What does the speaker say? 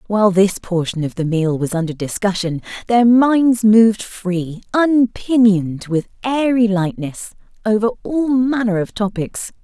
While this portion of the meal was under discussion, their minds moved free, unpinioned with airy lightness, over all manner of topics.